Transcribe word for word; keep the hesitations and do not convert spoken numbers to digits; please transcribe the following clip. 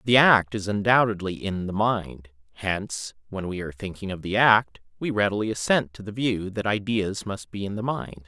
The act is undoubtedly in the mind. Hence, when we are thinking of the act, we readily assent to the view that ideas must be in the mind.